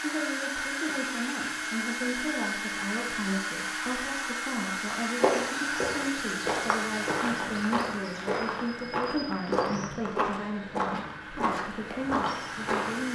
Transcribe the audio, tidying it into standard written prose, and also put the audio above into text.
Because it was taken from us and have break us of our promises, or cast aside whatever temptation for the right peaceful misery that we keep with open arms and place to run from. The kingdom is